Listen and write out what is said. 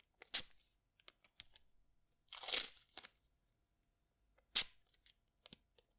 (no speech)